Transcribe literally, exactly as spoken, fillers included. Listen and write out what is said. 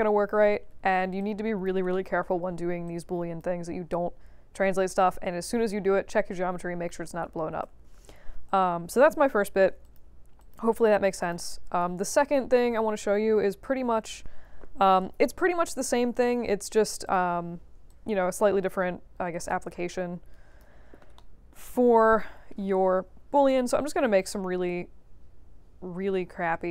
gonna work right, and you need to be really, really careful when doing these Boolean things that you don't translate stuff, and as soon as you do it, check your geometry and make sure it's not blown up. Um, so that's my first bit. Hopefully that makes sense. Um, the second thing I want to show you is pretty much, um, it's pretty much the same thing, it's just, um, you know, a slightly different, I guess, application for your Boolean. So I'm just gonna make some really, really crappy